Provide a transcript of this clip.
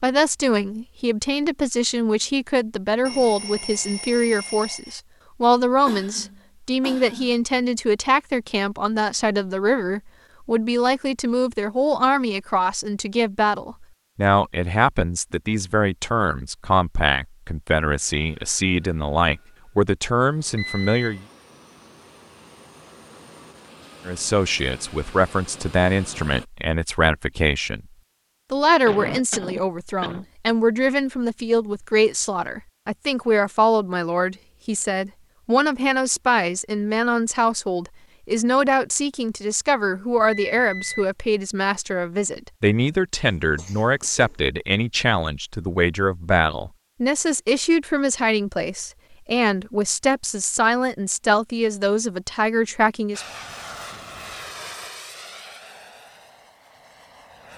By thus doing, he obtained a position which he could the better hold with his inferior forces, while the Romans, deeming that he intended to attack their camp on that side of the river, would be likely to move their whole army across and to give battle. Now it happens that these very terms, compact, confederacy, accede, and the like, were the terms in familiar associates with reference to that instrument and its ratification. The latter were instantly overthrown, and were driven from the field with great slaughter. "I think we are followed, my lord," he said. "One of Hanno's spies in Manon's household is no doubt seeking to discover who are the Arabs who have paid his master a visit." They neither tendered nor accepted any challenge to the wager of battle. Nessus issued from his hiding place, and, with steps as silent and stealthy as those of a tiger tracking his